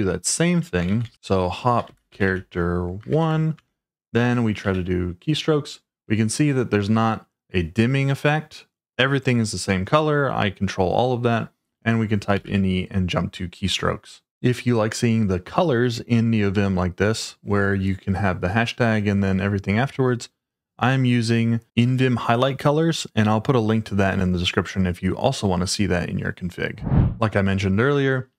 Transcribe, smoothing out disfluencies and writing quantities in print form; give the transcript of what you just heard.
do that same thing. So hop character 1, then we try to do keystrokes. We can see that there's not a dimming effect. Everything is the same color. I control all of that, and we can type INI and jump to keystrokes. If you like seeing the colors in NeoVim like this, where you can have the hashtag and then everything afterwards, I'm using NVim highlight colors, and I'll put a link to that in the description if you also want to see that in your config. Like I mentioned earlier,